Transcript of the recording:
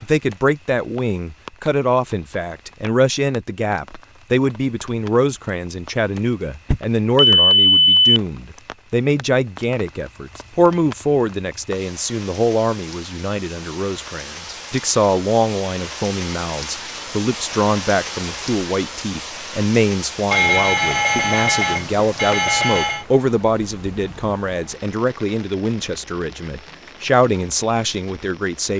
If they could break that wing, cut it off in fact, and rush in at the gap, they would be between Rosecrans and Chattanooga, and the Northern Army would be doomed. They made gigantic efforts. Poor moved forward the next day, and soon the whole army was united under Rosecrans. Dick saw a long line of foaming mouths, the lips drawn back from the cruel white teeth, and manes flying wildly. Dick massived and galloped out of the smoke, over the bodies of their dead comrades, and directly into the Winchester Regiment, shouting and slashing with their great sabers.